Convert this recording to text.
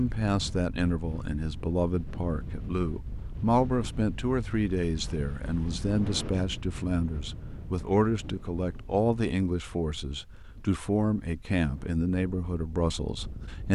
Past that interval in his beloved park at Loo, Marlborough spent 2 or 3 days there and was then dispatched to Flanders with orders to collect all the English forces to form a camp in the neighborhood of Brussels